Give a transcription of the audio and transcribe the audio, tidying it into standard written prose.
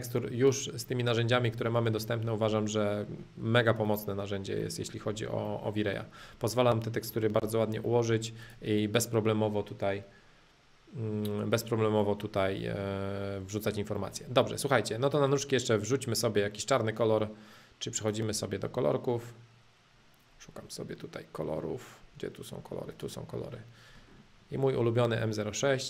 tekstur już z tymi narzędziami, które mamy dostępne, uważam, że mega pomocne narzędzie jest, jeśli chodzi o V-Raya. Pozwala nam te tekstury bardzo ładnie ułożyć i bezproblemowo tutaj wrzucać informacje. Dobrze, słuchajcie, no to na nóżki jeszcze wrzućmy sobie jakiś czarny kolor, czy przechodzimy sobie do kolorków. Szukam sobie tutaj kolorów. Gdzie tu są kolory? Tu są kolory. I mój ulubiony M06.